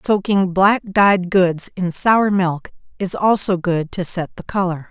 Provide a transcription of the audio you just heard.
Soaking black dyed goods in sour milk is also good to set the color.